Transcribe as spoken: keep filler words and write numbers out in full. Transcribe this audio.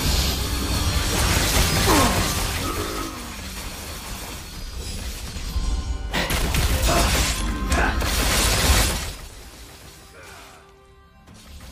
(no speech)